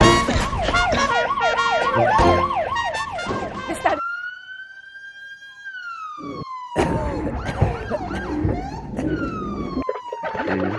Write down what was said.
(no speech)